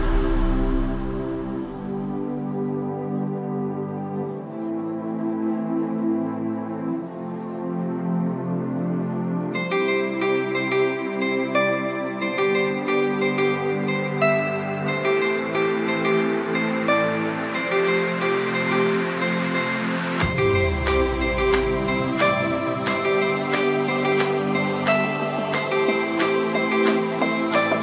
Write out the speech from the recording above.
(no speech)